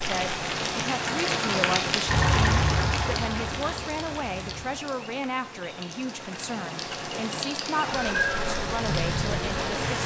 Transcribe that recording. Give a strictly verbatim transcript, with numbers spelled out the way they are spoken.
said, "It hath reached me, O auspicious king, that when his horse ran away, the treasurer ran after it in huge concern, and ceased not running its course to run away till it entered a thick